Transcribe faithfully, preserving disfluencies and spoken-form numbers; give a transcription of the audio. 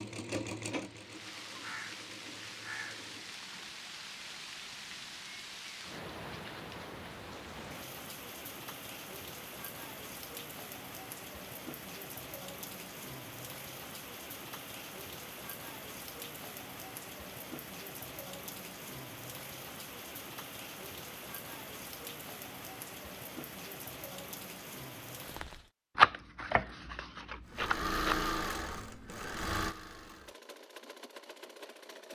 (no speech)